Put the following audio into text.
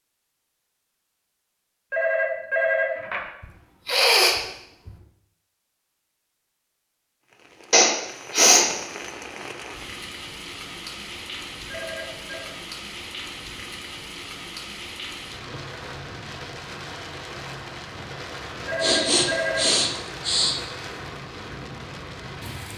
(no speech)